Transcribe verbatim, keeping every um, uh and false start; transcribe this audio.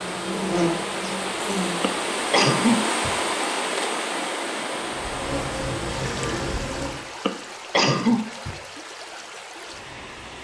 (no speech)